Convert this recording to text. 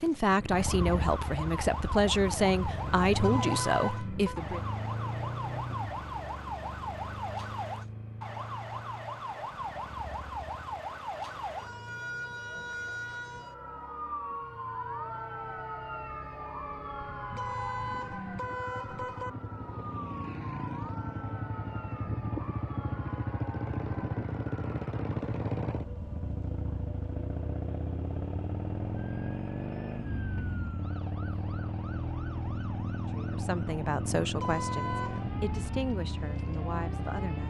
In fact, I see no help for him except the pleasure of saying, "I told you so," if the something about social questions. It distinguished her from the wives of other men.